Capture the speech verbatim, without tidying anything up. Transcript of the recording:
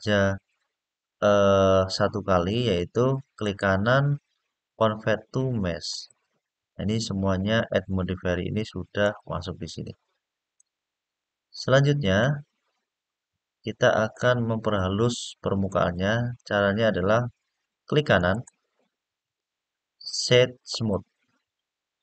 aja eh, satu kali, yaitu klik kanan convert to mesh. Ini semuanya add modifier ini sudah masuk di sini. Selanjutnya kita akan memperhalus permukaannya. Caranya adalah klik kanan, set smooth.